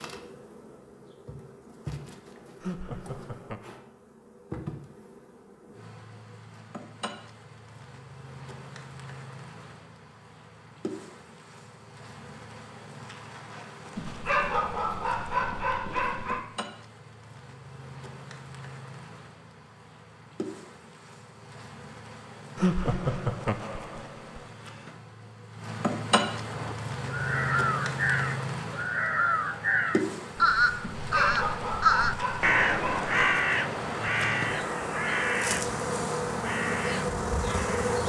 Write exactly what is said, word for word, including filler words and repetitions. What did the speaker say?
(no speech)